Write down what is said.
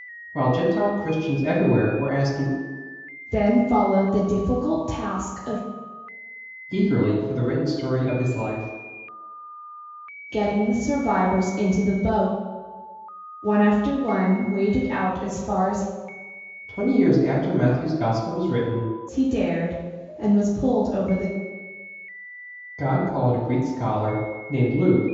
while Gentile Christians everywhere were asking Then followed the difficult task of eagerly for the written story of his life. Getting the survivors into the boat. One after one waded out as far as 20 years after Matthew's Gospel was written, he dared, and was pulled over the. God called a Greek scholar named Luke